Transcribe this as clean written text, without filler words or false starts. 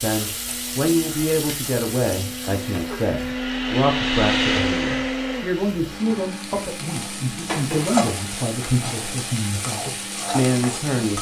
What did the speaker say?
Then, when you will be able to get away, I can't say. Lots of rats are everywhere. You're going to seal them up at once and keep them surrounded by the people working in the shop. May in return you